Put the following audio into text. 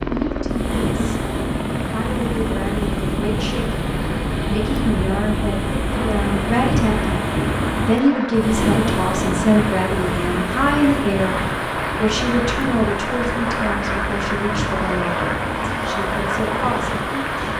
BTS. Finally wearing a great shape, making him learn gravity technique. Then he would give his head a toss and send Gravity again high in the air, where she would turn over 2 or 3 times before she reached the ground. She would sit across the beach.